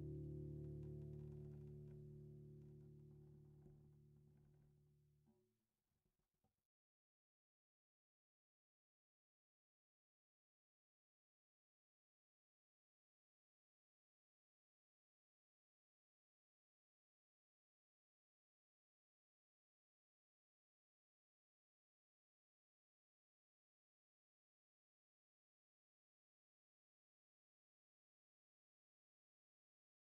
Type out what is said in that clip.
(no speech)